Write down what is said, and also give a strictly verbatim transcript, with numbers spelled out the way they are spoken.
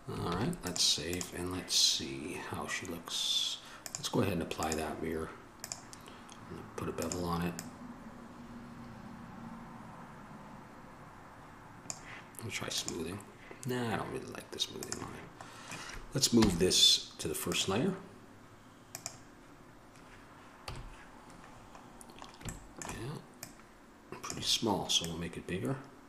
All right, that's safe, and let's see how she looks. Let's go ahead and apply that mirror. Put a bevel on it. Let's try smoothing. Nah, I don't really like the smoothing on it. Let's move this to the first layer. Yeah, pretty small, so we'll make it bigger.